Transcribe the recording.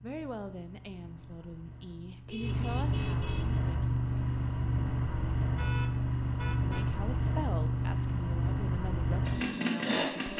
Very well then, Anne, spelled with an E. Can you tell us how C's good? Like how it's spelled, asked Marilla with another rustic smile as she